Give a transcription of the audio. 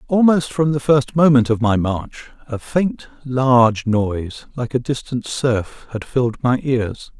Almost from the first moment of my march, a faint, large noise, like a distant surf, had filled my ears.